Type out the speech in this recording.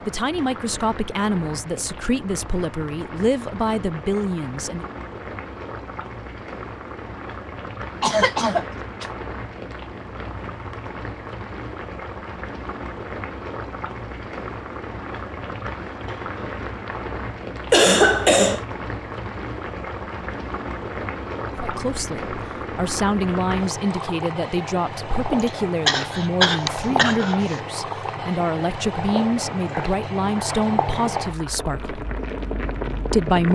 The tiny microscopic animals that secrete this polypary live by the billions and quite closely. Our sounding lines indicated that they dropped perpendicularly for more than 300 meters, and our electric beams made the bright limestone positively sparkle. By